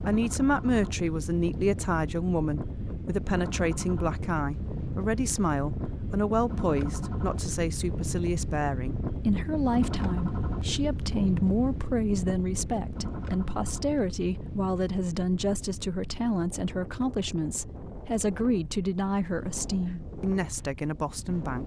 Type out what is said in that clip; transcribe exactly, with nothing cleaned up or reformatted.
Anita McMurtry was a neatly attired young woman with a penetrating black eye, a ready smile, and a well-poised, not to say supercilious bearing. In her lifetime, she obtained more praise than respect, and posterity, while it has done justice to her talents and her accomplishments, has agreed to deny her esteem. Nest egg in a Boston bank.